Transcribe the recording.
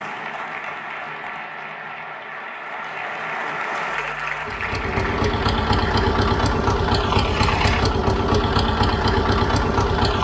(no speech)